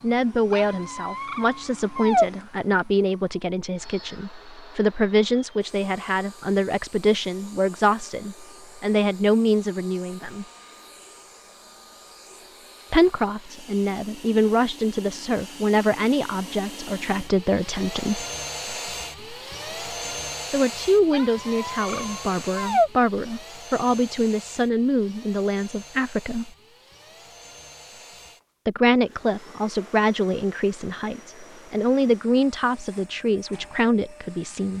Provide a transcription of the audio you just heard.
Ned bewailed himself, much disappointed at not being able to get into his kitchen, for the provisions which they had had on their expedition were exhausted, and they had no means of renewing them. Pencroft and Ned even rushed into the surf whenever any object attracted their attention. There were 2 windows near Tower, Barbara, for all between the sun and moon in the lands of Africa. The granite cliff also gradually increased in height, and only the green tops of the trees which crowned it could be seen.